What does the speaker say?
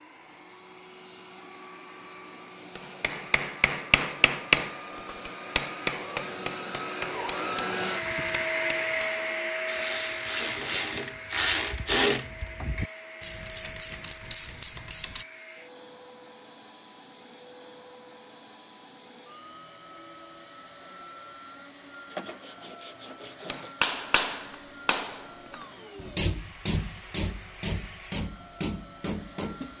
(no speech)